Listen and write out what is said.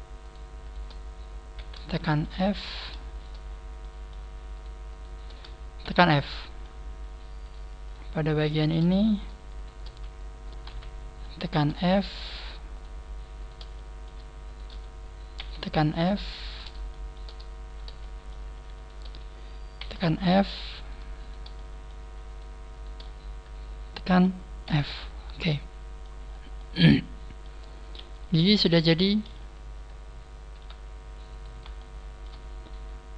tekan F, pada bagian ini tekan F, tekan F, tekan F, tekan F. Oke. Gigi sudah jadi.